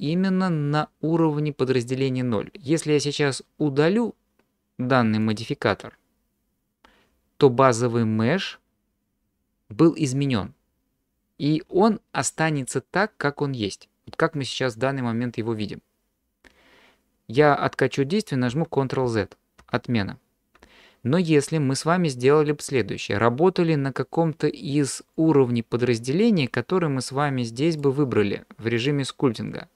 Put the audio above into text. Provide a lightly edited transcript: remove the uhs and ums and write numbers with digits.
именно на уровне подразделения 0. Если я сейчас удалю данный модификатор, то базовый mesh был изменен. И он останется так, как он есть. Вот как мы сейчас в данный момент его видим. Я откачу действие, нажму Ctrl-Z. Отмена. Но если мы с вами сделали бы следующее. Работали на каком-то из уровней подразделений, которые мы с вами здесь бы выбрали в режиме скульптинга.